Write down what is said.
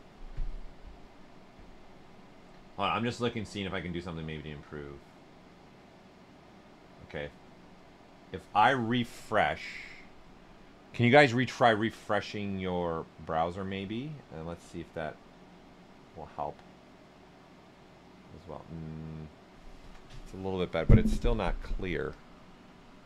Hold on, I'm just looking, seeing if I can do something maybe to improve. Okay. If I refresh... Can you guys try refreshing your browser maybe? And let's see if that will help as well. It's a little bit bad, but it's still not clear.